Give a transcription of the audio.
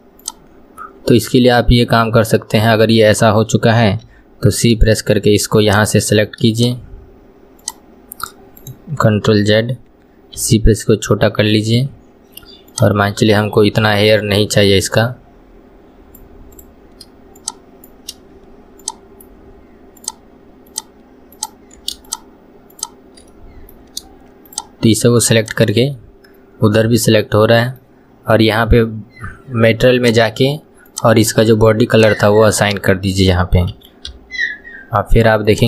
तो इसके लिए आप ये काम कर सकते हैं। अगर ये ऐसा हो चुका है तो C प्रेस करके इसको यहाँ से सेलेक्ट कीजिए, Ctrl Z, C प्रेस को छोटा कर लीजिए और मान चलिए हमको इतना हेयर नहीं चाहिए इसका, तो इसे वो सेलेक्ट करके उधर भी सिलेक्ट हो रहा है और यहाँ पे मटेरियल में जाके और इसका जो बॉडी कलर था वो असाइन कर दीजिए यहाँ पे। अब फिर आप देखेंगे